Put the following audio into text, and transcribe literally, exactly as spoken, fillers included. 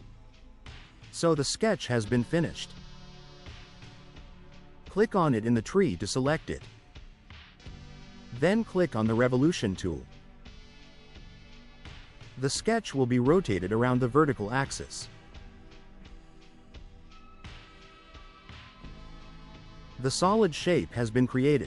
So the sketch has been finished. Click on it in the tree to select it. Then click on the revolution tool. The sketch will be rotated around the vertical axis. The solid shape has been created.